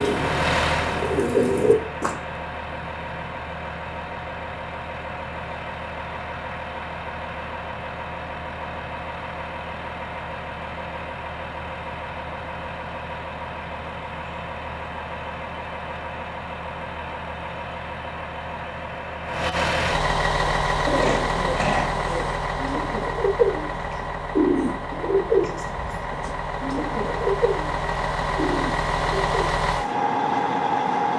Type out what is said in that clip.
(no speech)